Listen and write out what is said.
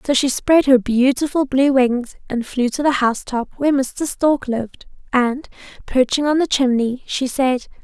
So she spread her beautiful blue wings and flew to the housetop where Mr. Stork lived, and, perching on the chimney, she said,